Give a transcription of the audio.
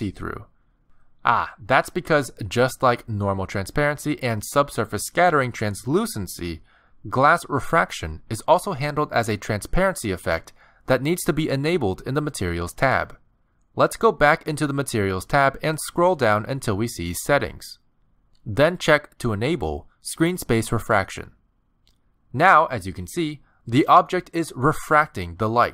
see-through. That's because just like normal transparency and subsurface scattering translucency, glass refraction is also handled as a transparency effect that needs to be enabled in the Materials tab. Let's go back into the Materials tab and scroll down until we see Settings. Then check to enable Screen Space Refraction. Now, as you can see, the object is refracting the light.